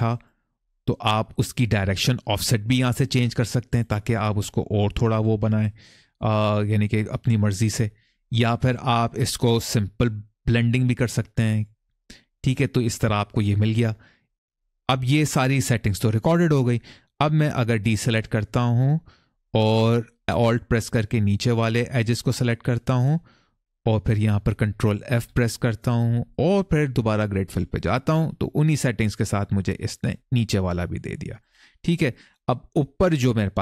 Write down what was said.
था तो आप उसकी डायरेक्शन ऑफसेट भी यहाँ से चेंज कर सकते हैं ताकि आप उसको और थोड़ा वो बनाएं, यानी कि अपनी मर्ज़ी से, या फिर आप इसको सिंपल ब्लेंडिंग भी कर सकते हैं। ठीक है, तो इस तरह आपको ये मिल गया। अब ये सारी सेटिंग्स तो रिकॉर्डेड हो गई। अब मैं अगर डीसेलेक्ट करता हूँ और ऑल्ट प्रेस करके नीचे वाले एजेस को सेलेक्ट करता हूँ और फिर यहाँ पर कंट्रोल F प्रेस करता हूँ और फिर दोबारा ग्रेड फिल पे जाता हूँ तो उन्हीं सेटिंग्स के साथ मुझे इसने नीचे वाला भी दे दिया। ठीक है, अब ऊपर जो मेरे पास